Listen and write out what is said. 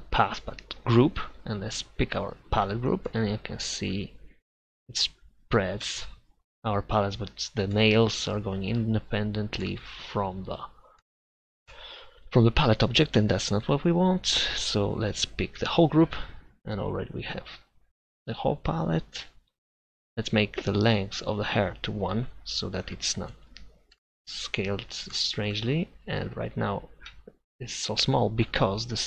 pathpath group, and let's pick our palette group, and you can see it spreads our palettes, but the nails are going independently from the palette object, and that's not what we want. So let's pick the whole group, and already we have the whole palette. Let's make the length of the hair to 1 so that it's not scaled strangely, and right now it's so small because the